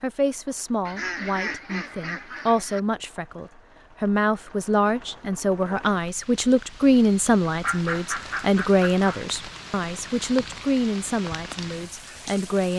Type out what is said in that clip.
Her face was small, white and thin, also much freckled. Her mouth was large, and so were her eyes, which looked green in some lights and moods, and grey in others.